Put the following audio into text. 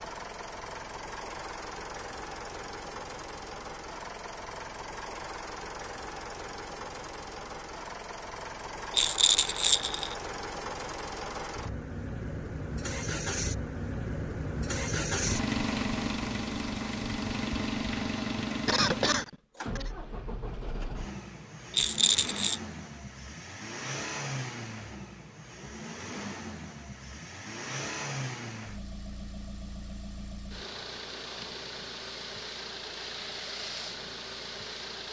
(no speech)